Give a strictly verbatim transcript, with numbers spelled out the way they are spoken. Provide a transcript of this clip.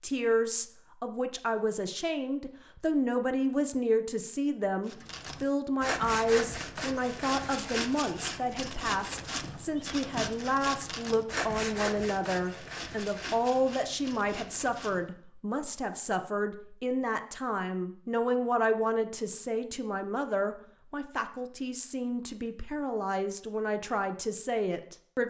Tears, of which I was ashamed, though nobody was near to see them, filled my eyes when I thought of the months that had passed since we had last looked on one another, and of all that she might have suffered, must have suffered, in that time. Knowing what I wanted to say to my mother, my faculties seemed to be paralyzed when I tried to say it.